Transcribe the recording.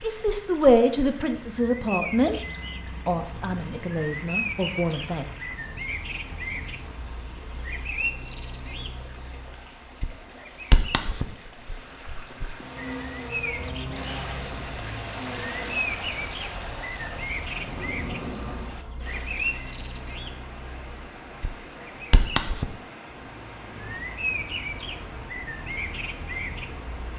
"Is this the way to the princess's apartments?" asked Anna Nikolaevna of one of them.